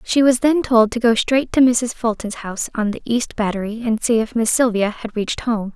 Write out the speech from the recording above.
She was then told to go straight to Mrs. Fulton's house on the East Battery and see if Miss Sylvia had reached home.